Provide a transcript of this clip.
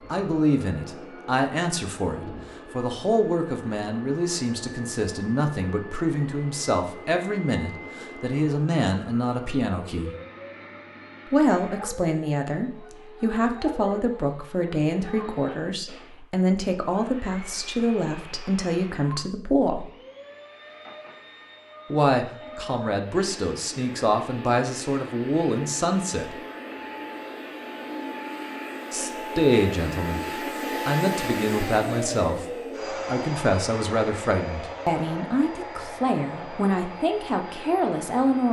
I believe in it. I answer for it. For the whole work of man really seems to consist in nothing but proving to himself every minute that he is a man and not a piano key. Well, explained the other, you have to follow the brook for a day and 3/4, and then take all the paths to the left until you come to the pool. Why, Comrade Bristow sneaks off and buys a sort of woolen sunset. Stay, gentlemen. I meant to begin with that myself. I confess I was rather frightened. Betty, I declare, when I think how careless Eleanor